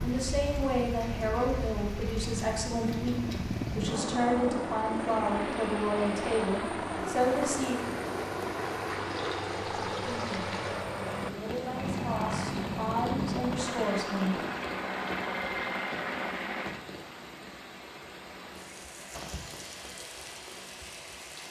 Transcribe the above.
In the same way that Harrow Hill produces excellent wheat, which is turned into fine flour for the royal table, so the seed cost honors and restores him.